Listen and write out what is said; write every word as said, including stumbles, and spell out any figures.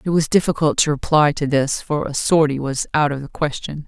It was difficult to reply to this, for a sortie was out of the question.